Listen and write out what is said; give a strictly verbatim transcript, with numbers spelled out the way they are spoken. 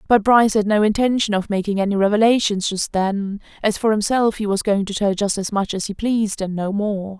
But Bryce had no intention of making any revelations just then, as for himself he was going to tell just as much as he pleased and no more.